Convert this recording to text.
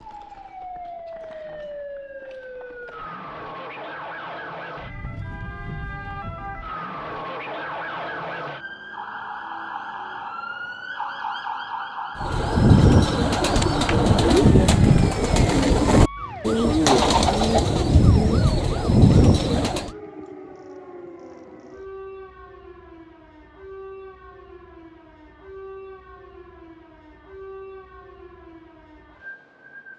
(no speech)